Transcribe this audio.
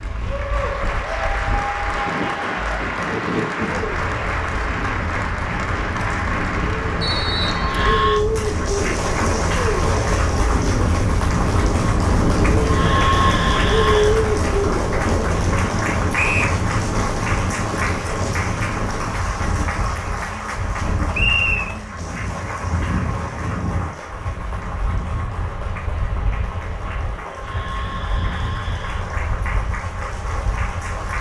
(no speech)